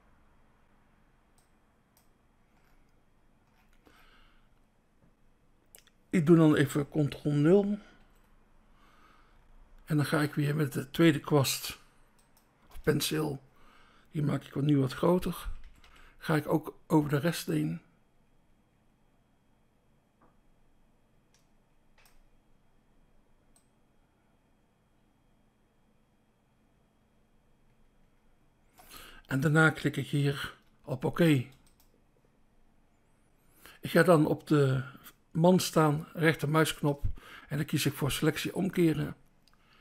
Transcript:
Ik doe dan even Ctrl-0. En dan ga ik weer met de tweede kwast of penseel. Hier maak ik nu wat groter. Ga ik ook over de rest heen. En daarna klik ik hier op OK. Ik ga dan op de man staan, rechtermuisknop en dan kies ik voor selectie omkeren.